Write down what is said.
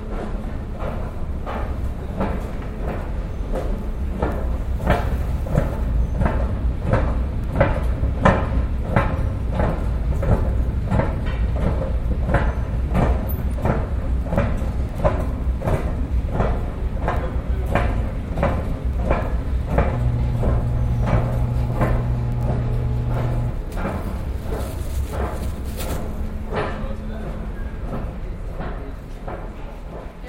(no speech)